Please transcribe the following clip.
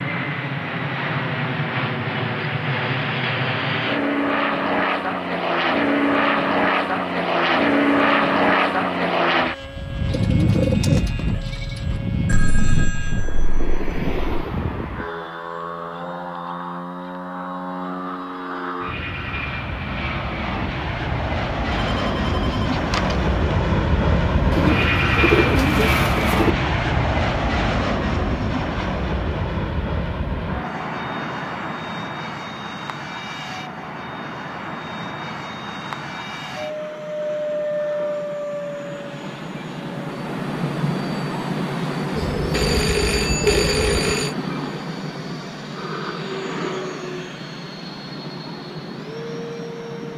(no speech)